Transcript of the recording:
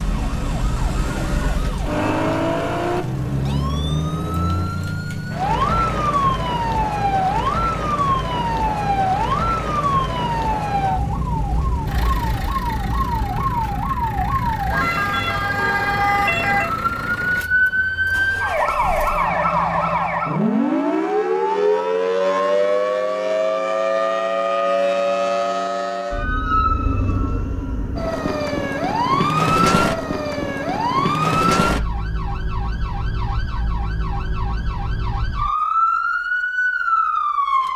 (no speech)